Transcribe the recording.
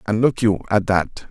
And look you at that.